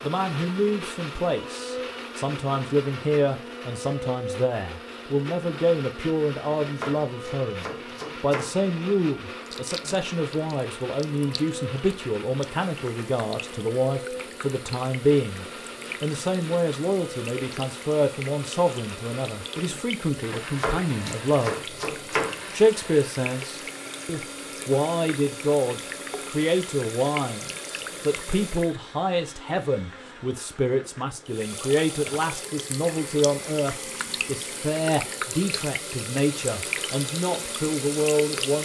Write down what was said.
The man who moves from place, sometimes living here and sometimes there, will never gain a pure and ardent love of home. By the same rule, a succession of wives will only induce an habitual or mechanical regard to the wife for the time being, in the same way as loyalty may be transferred from one sovereign to another. It is frequently the companion of love. Shakespeare says, "Why did God, creator wise, that peopled highest heaven with spirits masculine, create at last this novelty on earth, this fair defect of nature, and not fill the world at once